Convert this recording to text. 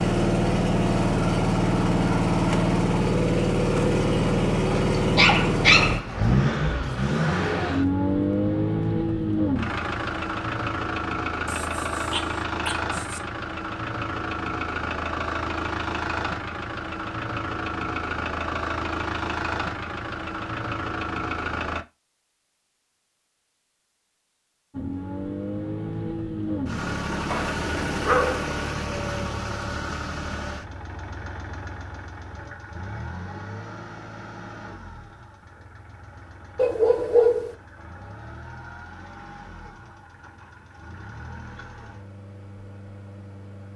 (no speech)